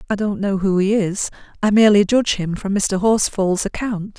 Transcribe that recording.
I don't know who he is. I merely judge him from Mr. Horsfall's account.